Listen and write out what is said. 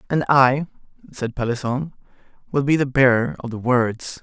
"And I," said Pelisson, "will be the bearer of the words."